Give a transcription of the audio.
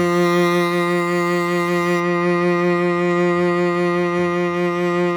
(no speech)